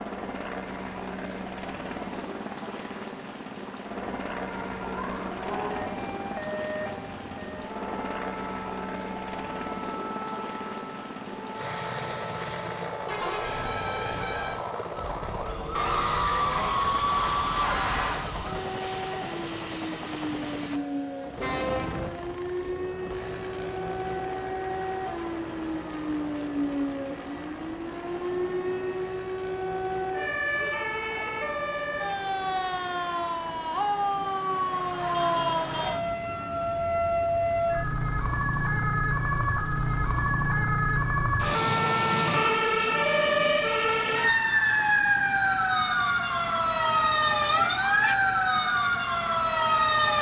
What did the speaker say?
(no speech)